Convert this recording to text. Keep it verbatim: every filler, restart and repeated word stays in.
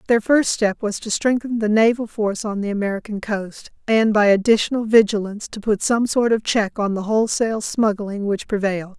Their first step was to strengthen the naval force on the American coast, and by additional vigilance to put some sort of check on the wholesale smuggling which prevailed.